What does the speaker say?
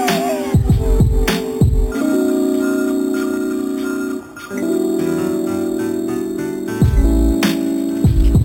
(no speech)